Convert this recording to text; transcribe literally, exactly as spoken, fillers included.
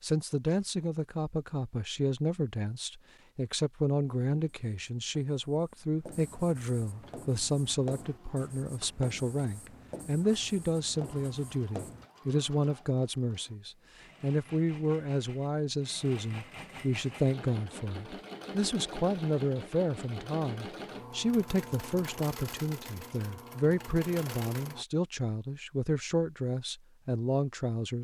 Since the dancing of the Kappa Kappa, she has never danced, except when on grand occasions she has walked through a quadrille with some selected partner of special rank, and this she does simply as a duty. It is one of God's mercies, and if we were as wise as Susan, we should thank God for it. This was quite another affair from Tom. She would take the first opportunity there, very pretty and bonny, still childish, with her short dress and long trousers